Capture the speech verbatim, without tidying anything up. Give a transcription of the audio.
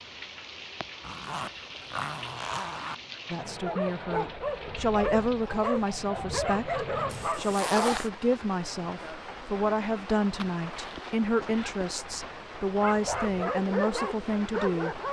That stood near her. Shall I ever recover my self-respect? Shall I ever forgive myself for what I have done tonight? In her interests, the wise thing and the merciful thing to do